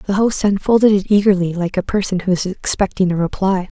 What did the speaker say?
The host unfolded it eagerly like a person who is expecting a reply.